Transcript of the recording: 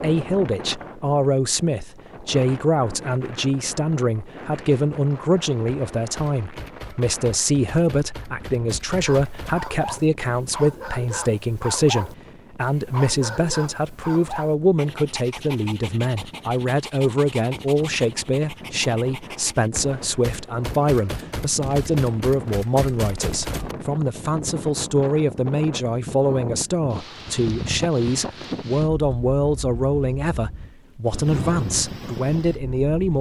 A. Hilditch, R. O. Smith, J. Grout and G. Standring had given ungrudgingly of their time. Mr. C. Herbert, acting as treasurer, had kept the accounts with painstaking precision. And Mrs. Besant had proved how a woman could take the lead of men. I read over again all Shakespeare, Shelley, Spenser, Swift and Byron, besides a number of more modern writers. From the fanciful story of the Magi following a star, to Shelley's "World on worlds are rolling ever," what an advance! When did in the early morning